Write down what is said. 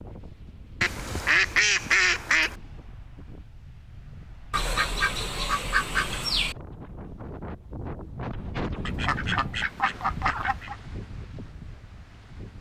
(no speech)